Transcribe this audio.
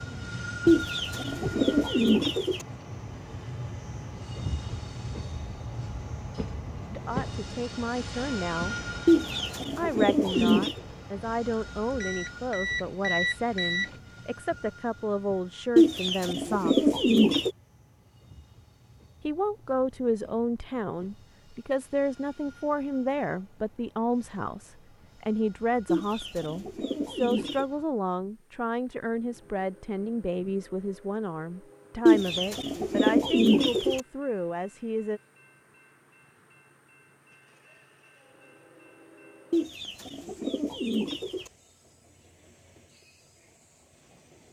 Ought to take my turn now. I reckon not, as I don't own any clothes but what I set in, except a couple of old shirts and them socks. He won't go to his own town, because there's nothing for him there but the almshouse, and he dreads a hospital, so struggles along, trying to earn his bread tending babies with his one arm. Time of it, but I think he will pull through, as he is a...